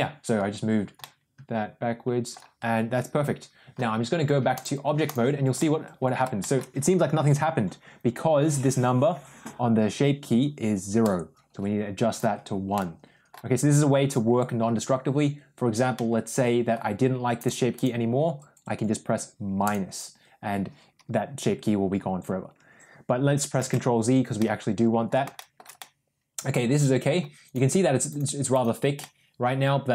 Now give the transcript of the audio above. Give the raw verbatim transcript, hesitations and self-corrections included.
Yeah, so I just moved that backwards, and that's perfect. Now I'm just going to go back to object mode, and you'll see what, what happens. So it seems like nothing's happened because this number on the shape key is zero. So we need to adjust that to one. Okay, so this is a way to work non-destructively. For example, let's say that I didn't like this shape key anymore. I can just press minus, and that shape key will be gone forever. But let's press Control Z because we actually do want that. Okay, this is okay. You can see that it's, it's, it's rather thick right now, but